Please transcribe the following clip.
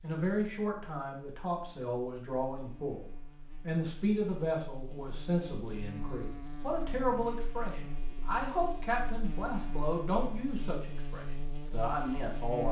In a very short time the topsail was drawing full, and the speed of the vessel was sensibly increased. What a terrible expression! I hope Captain Blastblow don't use such expressions. I meant all